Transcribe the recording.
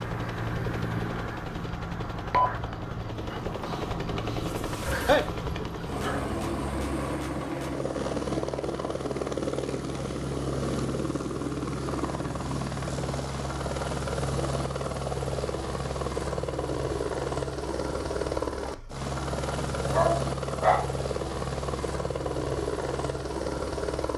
Hey!